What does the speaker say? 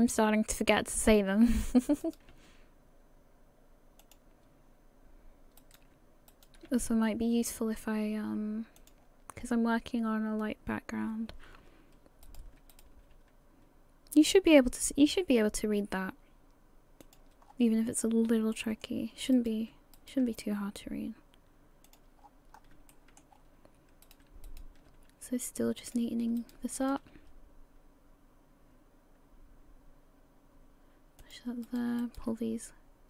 I'm starting to forget to say them. Also might be useful if I, because I'm working on a light background. You should be able to read that. Even if it's a little tricky. Shouldn't be too hard to read. So still just neatening this up. Push that there, pull these